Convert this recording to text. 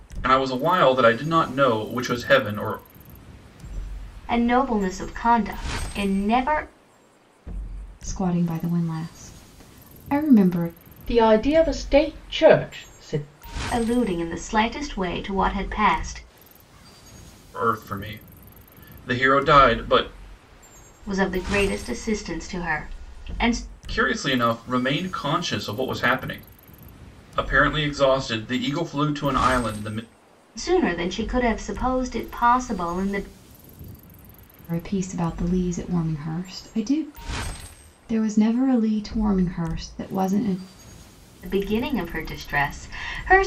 And I was a while that I did not know which was heaven or... And nobleness of conduct, and never... Squatting by the windlass. I remember... The idea of a state church, said... Alluding in the slightest way to what had passed. Earth for me. The hero died, but... Was of the greatest assistance to her, and... Curiously enough, remained conscious of what was happening. Apparently exhausted, the eagle flew to an island in the sooner than she could have supposed it possible in the... A piece about the Lees at Warminghurst. I do. There was never a Lee to Warminghurst that wasn't the beginning of her distress. Her